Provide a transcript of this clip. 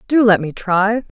Do let me try.